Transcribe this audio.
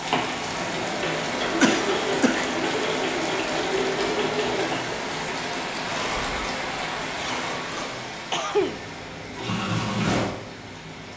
(no speech)